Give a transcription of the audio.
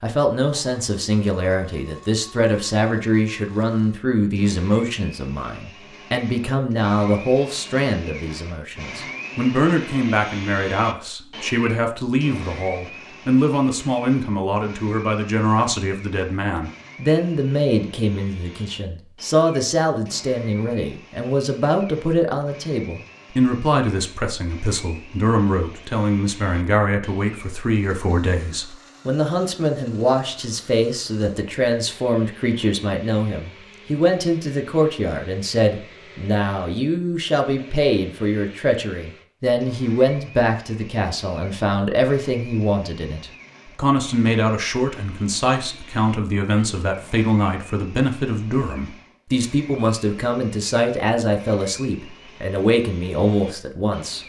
I felt no sense of singularity that this thread of savagery should run through these emotions of mine, and become now the whole strand of these emotions. When Bernard came back and married Alice, she would have to leave the Hall, and live on the small income allotted to her by the generosity of the dead man. Then the maid came into the kitchen, saw the salad standing ready, and was about to put it on the table. In reply to this pressing epistle, Durham wrote, telling Miss Berengaria to wait for 3 or 4 days. When the huntsman had washed his face so that the transformed creatures might know him, he went into the courtyard and said, "Now you shall be paid for your treachery." Then he went back to the castle and found everything he wanted in it. Coniston made out a short and concise account of the events of that fatal night for the benefit of Durham. These people must have come into sight as I fell asleep, and awakened me almost at once.